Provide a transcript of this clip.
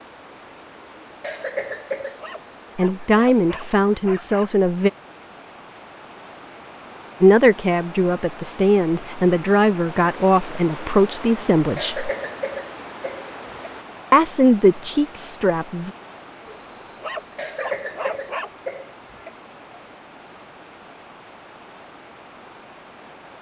and Diamond found himself in Another cab drew up at the stand, and the driver got off and approached the assemblage. Fastened the cheek strap.